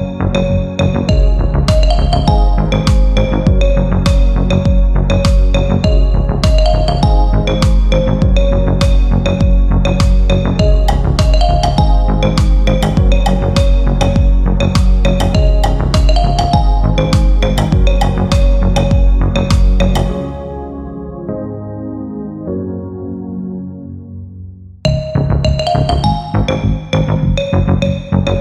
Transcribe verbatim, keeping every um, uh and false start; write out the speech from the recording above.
(no speech)